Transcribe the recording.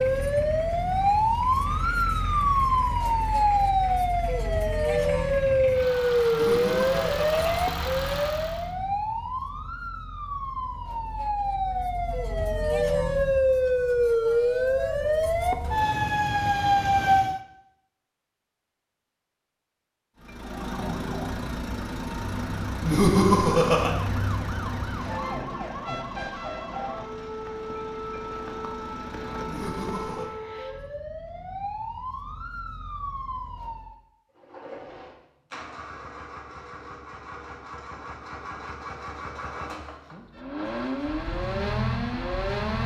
(no speech)